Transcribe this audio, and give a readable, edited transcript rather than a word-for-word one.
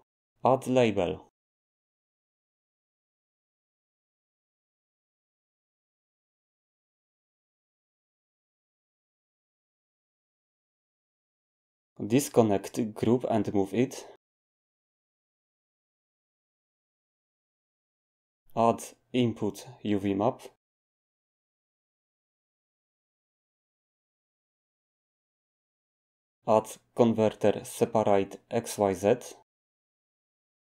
Add label. Disconnect group and move it. Add input UV map. Add converter separate XYZ.